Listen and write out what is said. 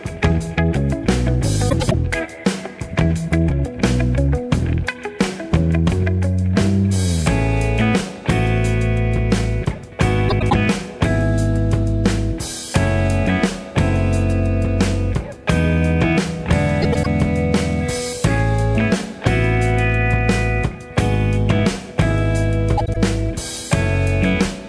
(no speech)